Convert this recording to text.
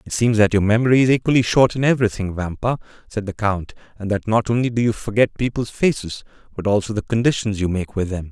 "It seems that your memory is equally short in everything, Vampa," said the Count, "and that not only do you forget people's faces, but also the conditions you make with them."